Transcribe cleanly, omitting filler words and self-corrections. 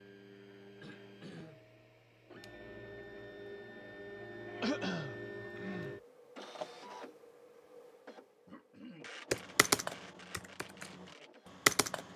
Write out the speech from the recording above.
(no speech)